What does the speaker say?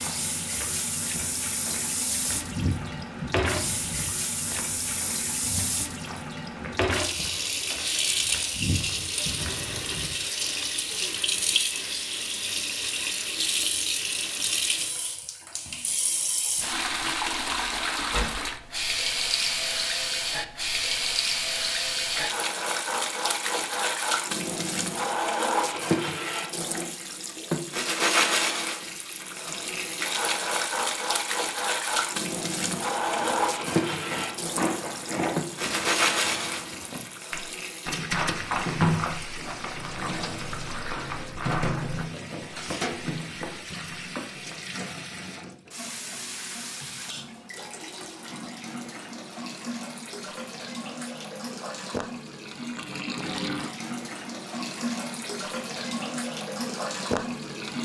(no speech)